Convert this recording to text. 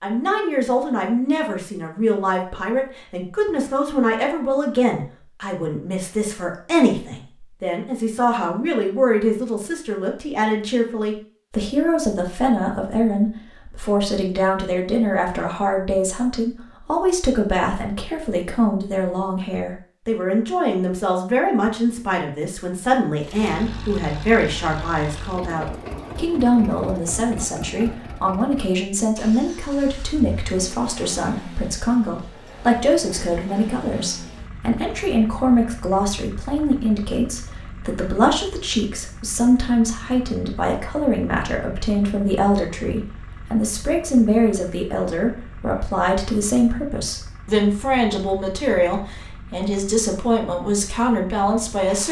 I'm 9 years old and I've never seen a real live pirate, and goodness knows when I ever will again. I wouldn't miss this for anything." Then, as he saw how really worried his little sister looked, he added cheerfully, "The heroes of the Fena of Erin, before sitting down to their dinner after a hard day's hunting, always took a bath and carefully combed their long hair." They were enjoying themselves very much in spite of this, when suddenly Anne, who had very sharp eyes, called out, "King Domnall in the 7th century on one occasion sent a many-colored tunic to his foster son, Prince Congal, like Joseph's coat of many colors. An entry in Cormac's glossary plainly indicates that the blush of the cheeks was sometimes heightened by a coloring matter obtained from the elder tree, and the sprigs and berries of the elder were applied to the same purpose." Then frangible material, and his disappointment was counterbalanced by a